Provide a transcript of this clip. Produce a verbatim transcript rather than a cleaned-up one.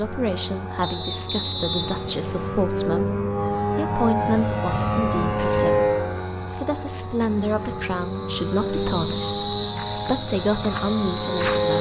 operation having disgusted the Duchess of Portsmouth, the appointment was indeed preserved, so that the splendour of the crown should not be tarnished, but they got an unmutilated man.